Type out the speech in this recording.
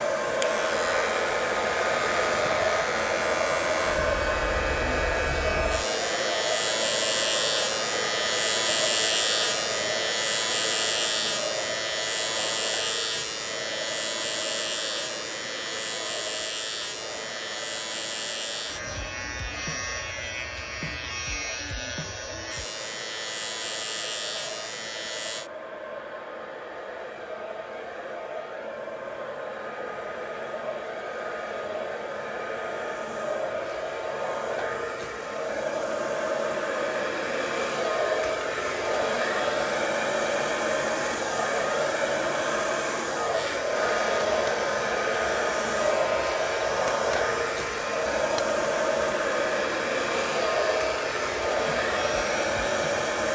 (no speech)